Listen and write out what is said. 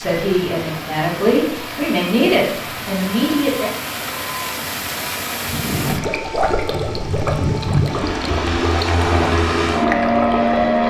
said he enigmatically. We may need it immediately.